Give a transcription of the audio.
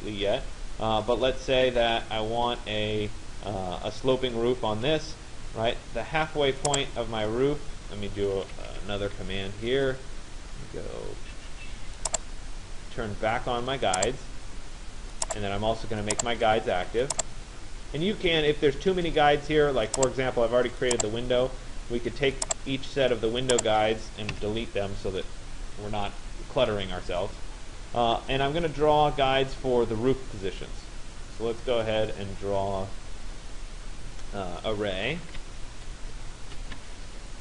yet, but let's say that I want a sloping roof on this, right? The halfway point of my roof, let me do another command here, go turn back on my guides, and then I'm also going to make my guides active. And you can, if there's too many guides here, like for example I've already created the window, we could take each set of the window guides and delete them so that we're not cluttering ourselves. And I'm going to draw guides for the roof positions. So let's go ahead and draw array.